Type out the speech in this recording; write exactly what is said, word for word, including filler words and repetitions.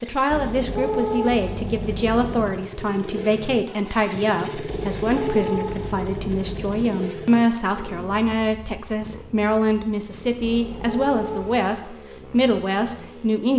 The trial of this group was delayed to give the jail authorities time to vacate and tidy up, as one prisoner confided to Miss Joy Young. South Carolina, Texas, Maryland, Mississippi, as well as the West, Middle West, New England,